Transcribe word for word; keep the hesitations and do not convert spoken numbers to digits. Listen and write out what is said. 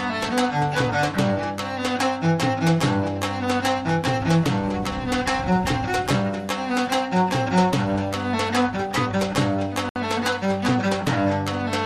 (no speech)